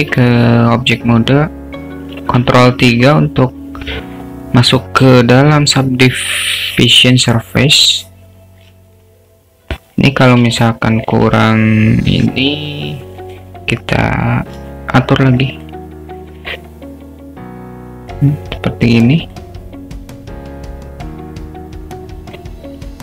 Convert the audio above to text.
ke object mode, Ctrl 3 untuk masuk ke dalam subdivision surface. Ini kalau misalkan kurang ini kita atur lagi seperti ini.